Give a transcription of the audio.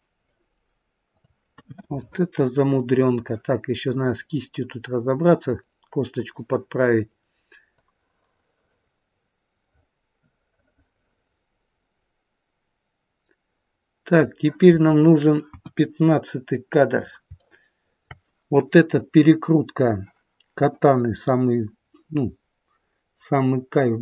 Вот это замудренка. Так, еще надо с кистью тут разобраться, косточку подправить. Так, теперь нам нужен 15-й кадр. Вот эта перекрутка катаны, самый кайф.